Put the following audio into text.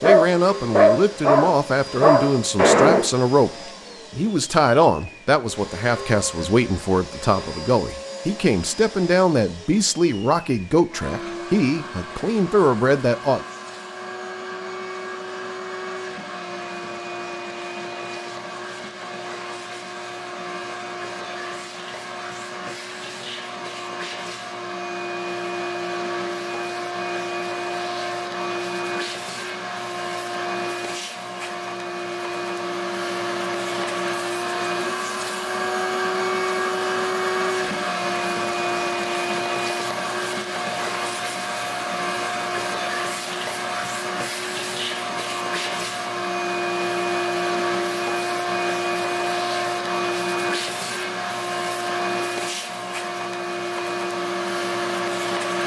They ran up and we lifted him off after undoing some straps and a rope. He was tied on. That was what the half-caste was waiting for at the top of the gully. He came stepping down that beastly rocky goat track. He, a clean thoroughbred that ought...